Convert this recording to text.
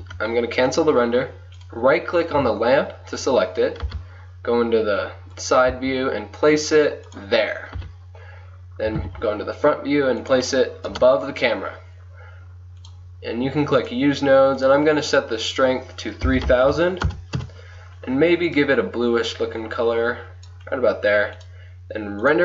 I'm going to cancel the render, right click on the lamp to select it, go into the side view and place it there. Then go into the front view and place it above the camera. And you can click use nodes, and I'm going to set the strength to 3000 and maybe give it a bluish looking color right about there, and render